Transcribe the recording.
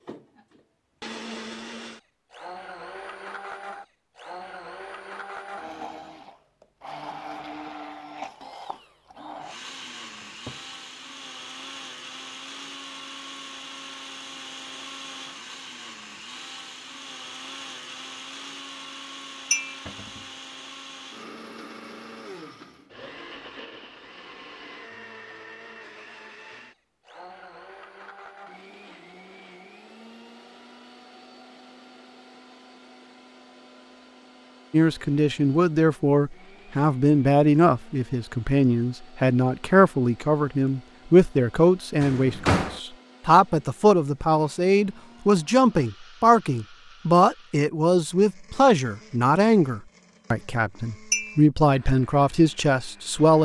Mir's condition would therefore have been bad enough if his companions had not carefully covered him with their coats and waistcoats. Top at the foot of the palisade was jumping, barking, but it was with pleasure, not anger. "Right, Captain," replied Pencroft, his chest swelling.